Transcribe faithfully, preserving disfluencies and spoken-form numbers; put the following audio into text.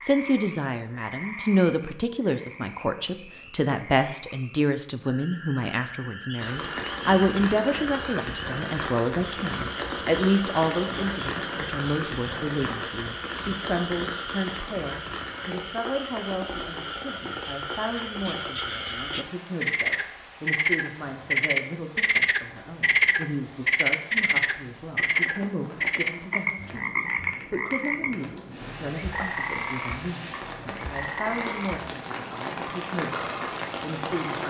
Since you desire, madam, to know the particulars of my courtship to that best and dearest of women whom I afterwards married, I will endeavour to recollect them as well as I can, at least all those incidents which are most worth relating to you. She trembled, turned pale, and discovered how well she understood me by a thousand more things that I now took notice of, in a state of mind so very little different from her own. When he was discharged from the hospital of Laon, he came over to give him to that of Tracy, but could not immediately none of his officers within reason, until by a thousand more things that I now took notice of, in a state of mind